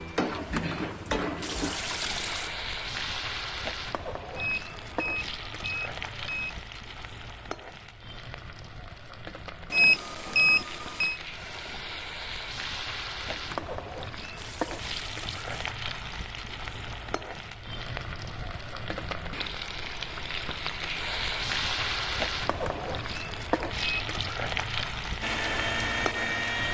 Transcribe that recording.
(no speech)